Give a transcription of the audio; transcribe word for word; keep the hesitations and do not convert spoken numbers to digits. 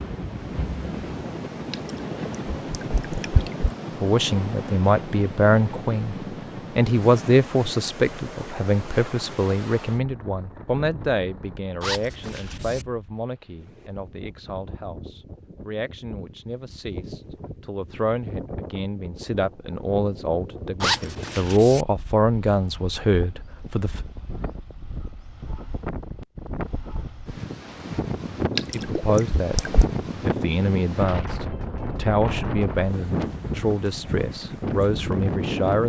for wishing that there might be a barren queen, and he was therefore suspected of having purposely recommended one. From that day began a reaction in favour of monarchy and of the exiled house, reaction which never ceased till the throne had again been set up in all its old dignity. The roar of foreign guns was heard for the f- He proposed that, if the enemy advanced, the Tower should be abandoned. Natural distress rose from every shire